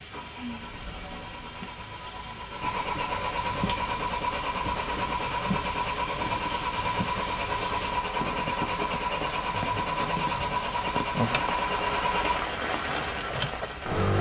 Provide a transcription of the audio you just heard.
(no speech)